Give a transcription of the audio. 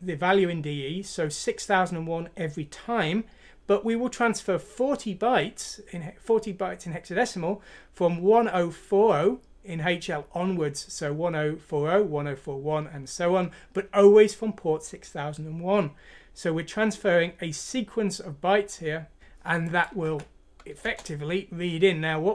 the value in DE, so 6001 every time, but we will transfer 40 bytes in hexadecimal from 1040 in HL onwards, so 1040, 1041 and so on, but always from port 6001. So we're transferring a sequence of bytes here, and that will effectively read in. Now